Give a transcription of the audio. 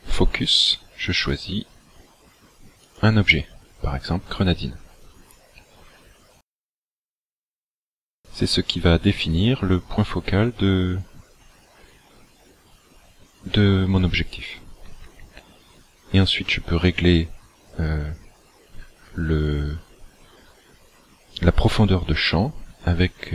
focus, je choisis un objet, par exemple grenadine. C'est ce qui va définir le point focal de mon objectif. Et ensuite je peux régler la profondeur de champ avec